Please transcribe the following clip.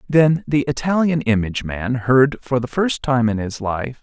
Then the Italian image man heard for the first time in his life